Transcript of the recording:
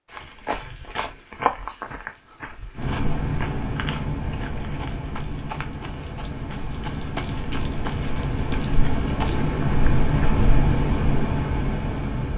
(no speech)